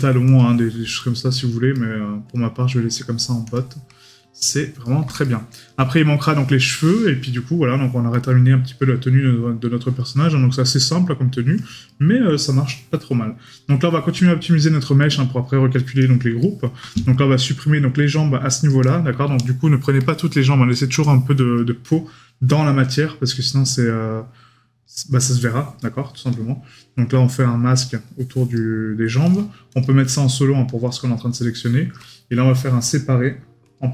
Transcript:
talons, hein, des choses comme ça si vous voulez, mais pour ma part je vais laisser comme ça en bottes. C'est vraiment très bien. Après il manquera donc les cheveux, et puis du coup voilà, donc on aurait terminé un petit peu la tenue de notre personnage, donc c'est assez simple comme tenue, mais ça marche pas trop mal. Donc là on va continuer à optimiser notre mèche hein, pour après recalculer donc les groupes. Donc là on va supprimer donc les jambes à ce niveau-là, d'accord. Donc du coup ne prenez pas toutes les jambes, hein, laissez toujours un peu de peau dans la matière, parce que sinon c'est... ça se verra, d'accord, tout simplement. Donc là, on fait un masque autour des jambes. On peut mettre ça en solo hein, pour voir ce qu'on est en train de sélectionner. Et là, on va faire un séparé